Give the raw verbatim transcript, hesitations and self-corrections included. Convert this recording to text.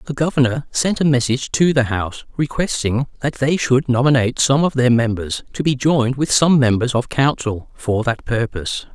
The governor sent a message to the House requesting that they should nominate some of their members to be joined with some members of council for that purpose.